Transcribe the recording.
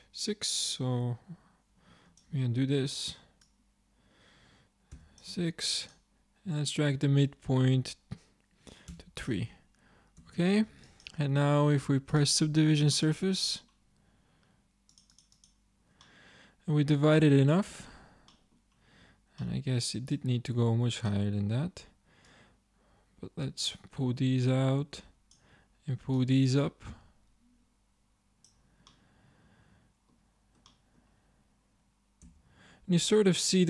6. So we're gonna do this. 6, and let's drag the midpoint to 3. Okay, and now if we press subdivision surface and we divide it enough, and I guess it did need to go much higher than that, but let's pull these out and pull these up. You sort of see